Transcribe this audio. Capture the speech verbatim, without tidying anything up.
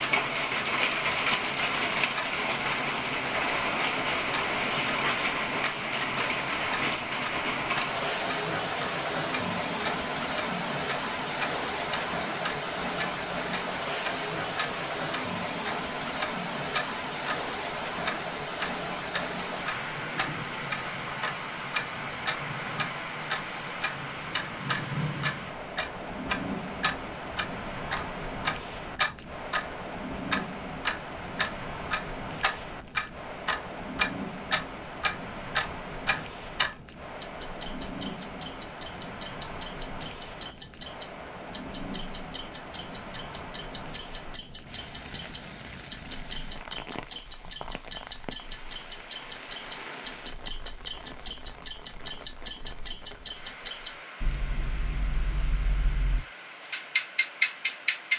(no speech)